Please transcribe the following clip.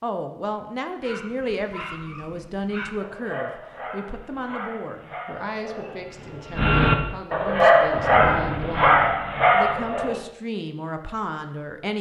Oh, well, nowadays nearly everything you know is done into a curve. We put them on the board. Her eyes were fixed intently upon the blue space behind the line. They come to a stream or a pond or any